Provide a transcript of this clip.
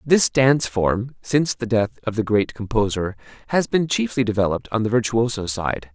This dance form, since the death of the great composer, has been chiefly developed on the virtuoso side.